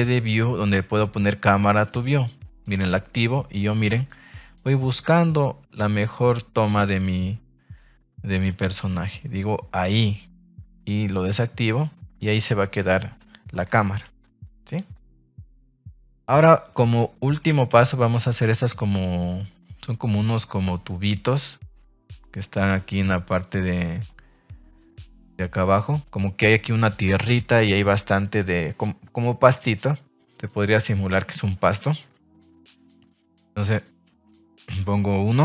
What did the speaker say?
de view donde puedo poner cámara to view. Miren, la activo y yo, miren, voy buscando la mejor toma de mi personaje. Digo ahí y lo desactivo y ahí se va a quedar la cámara, ¿sí? Ahora, como último paso, vamos a hacer estas son como unos tubitos que están aquí en la parte de acá abajo. Como que hay aquí una tierrita y hay bastante como pastito. Se podría simular que es un pasto. Entonces pongo uno.